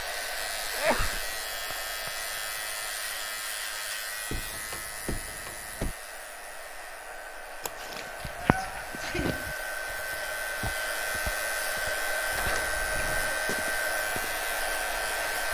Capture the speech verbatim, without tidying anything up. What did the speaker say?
(no speech)